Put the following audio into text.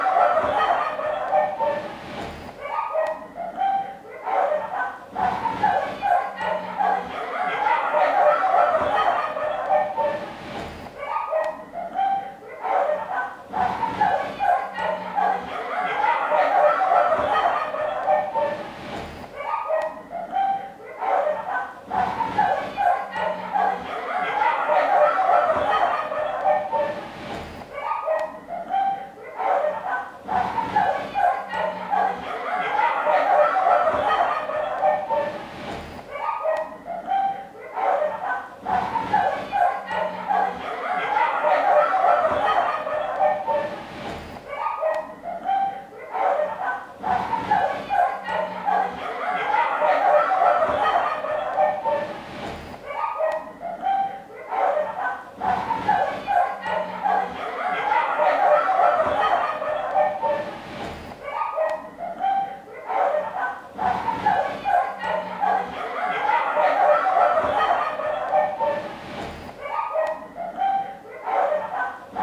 (no speech)